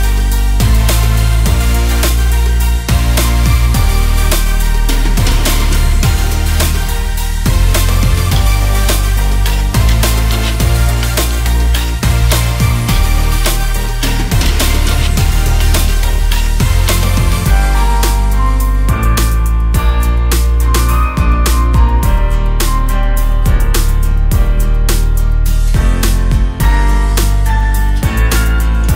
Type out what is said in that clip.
(no speech)